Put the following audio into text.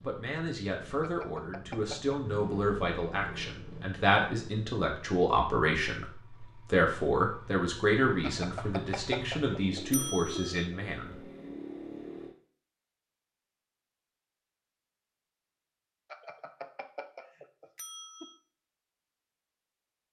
But man is yet further ordered to a still nobler vital action, and that is intellectual operation. Therefore, there was greater reason for the distinction of these two forces in man.